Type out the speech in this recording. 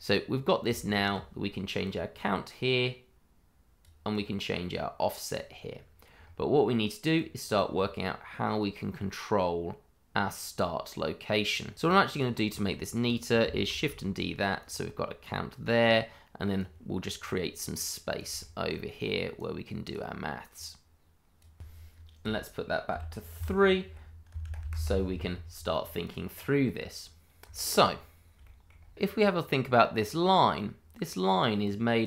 So we've got this now. We can change our count here and we can change our offset here. But what we need to do is start working out how we can control our start location. So what I'm actually going to do to make this neater is Shift and D that. So we've got a count there, and then we'll just create some space over here where we can do our maths. And let's put that back to 3 so we can start thinking through this. So if we have a think about this line is made